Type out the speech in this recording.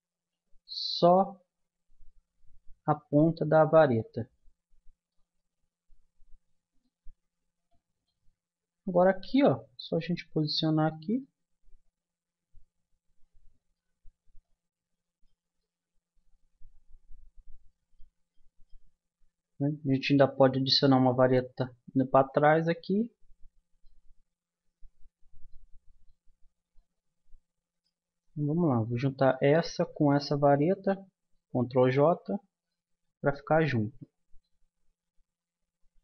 só a ponta da vareta. Agora aqui, ó, só a gente posicionar aqui. A gente ainda pode adicionar uma vareta para trás aqui. Vamos lá, vou juntar essa com essa vareta, Ctrl J, para ficar junto.